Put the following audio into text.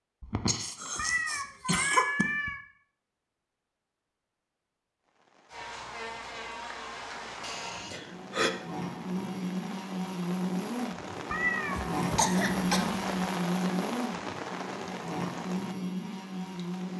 (no speech)